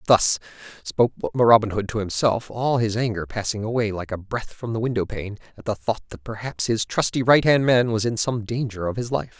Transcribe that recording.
Thus spoke Robin Hood to himself, all his anger passing away like a breath from the window-pane at the thought that perhaps his trusty right-hand man was in some danger of his life.